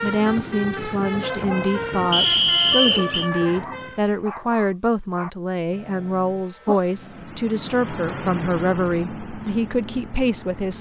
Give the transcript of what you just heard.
Madame seemed plunged in deep thought, so deep indeed that it required both Montalais and Raoul's voice to disturb her from her reverie. He could keep pace with his